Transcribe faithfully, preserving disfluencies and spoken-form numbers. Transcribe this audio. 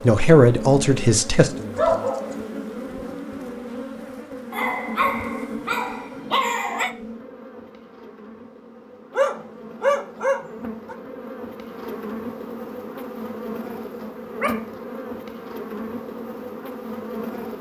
No, Herod altered his test.